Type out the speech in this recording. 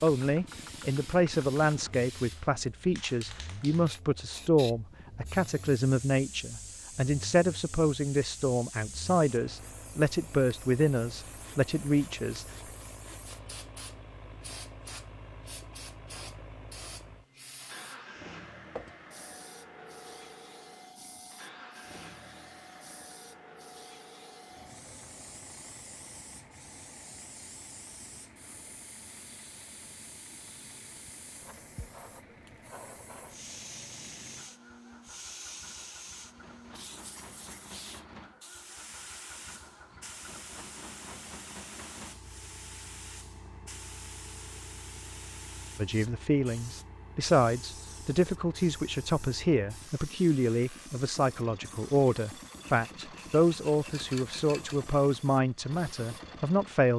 Only, in the place of a landscape with placid features, you must put a storm, a cataclysm of nature, and instead of supposing this storm outside us, let it burst within us, let it reach us. Of the feelings. Besides, the difficulties which are top us here are peculiarly of a psychological order. In fact, those authors who have sought to oppose mind to matter have not failed